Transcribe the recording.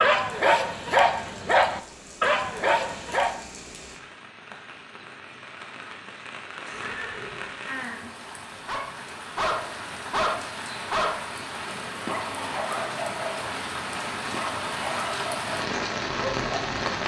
(no speech)